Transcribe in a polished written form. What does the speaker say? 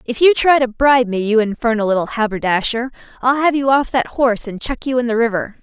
If you try to bribe me, you infernal little haberdasher, I'll have you off that horse and chuck you in the river."